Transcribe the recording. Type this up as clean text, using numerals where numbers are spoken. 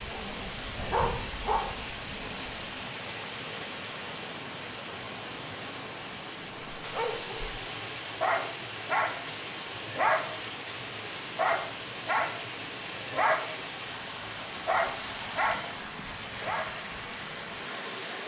(no speech)